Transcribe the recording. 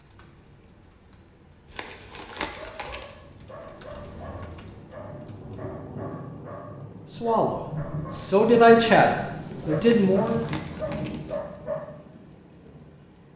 Swallow. So did I, Chad. We did more.